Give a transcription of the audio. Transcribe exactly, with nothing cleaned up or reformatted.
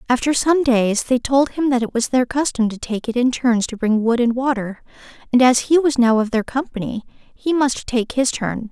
After some days, they told him that it was their custom to take it in turns to bring wood and water, and as he was now of their company, he must take his turn